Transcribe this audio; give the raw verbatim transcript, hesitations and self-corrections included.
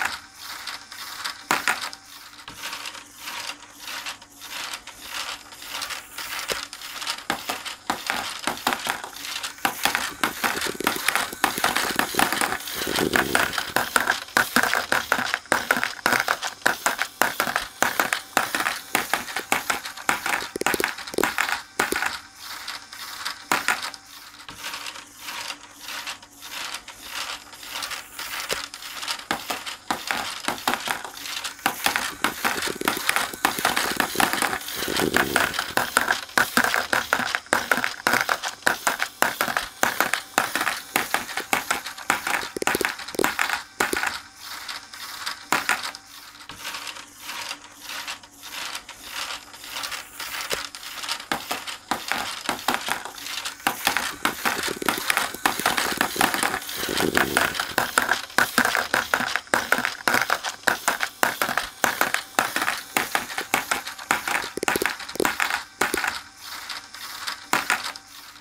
(no speech)